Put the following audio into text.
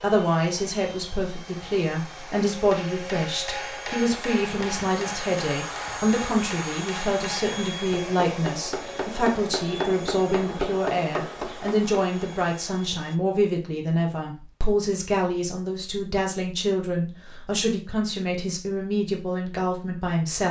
Otherwise his head was perfectly clear, and his body refreshed. He was free from the slightest headache. On the contrary, he felt a certain degree of lightness, a faculty for absorbing the pure air, and enjoying the bright sunshine more vividly than ever. Pause his galleys on those two dazzling children, or should he consummate his irremediable engulfment by himself?